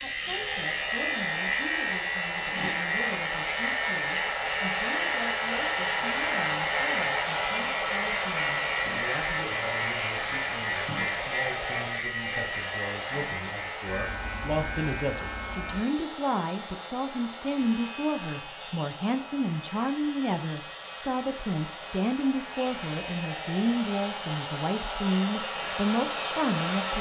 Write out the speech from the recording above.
Lost in the desert. She turned to fly, but saw him standing before her, more handsome and charming than ever. Saw the prince standing before her in his green dress and his white plume, the most charming of